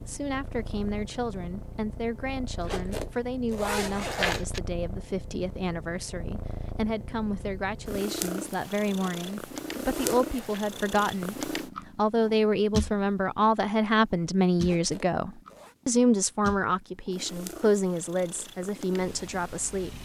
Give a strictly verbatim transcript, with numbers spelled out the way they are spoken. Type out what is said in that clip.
Soon after came their children, and their grandchildren, for they knew well enough that it was the day of the fiftieth anniversary, and had come with their gratulations that very morning. But the old people had forgotten, although they were able to remember all that had happened many years ago. He resumed his former occupation, closing his lids as if he meant to drop asleep.